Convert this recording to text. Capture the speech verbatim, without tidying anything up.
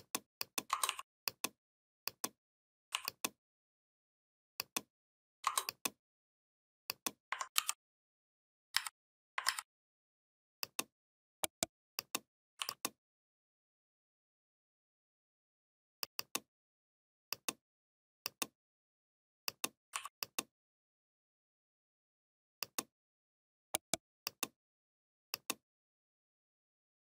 (no speech)